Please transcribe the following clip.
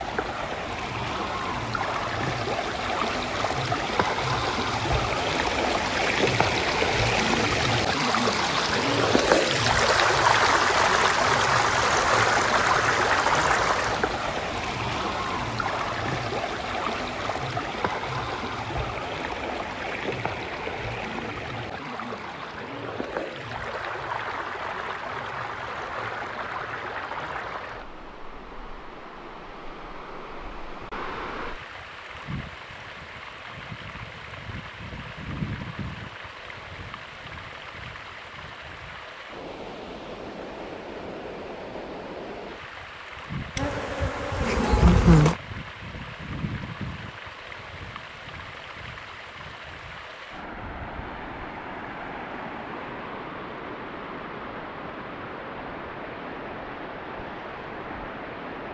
(no speech)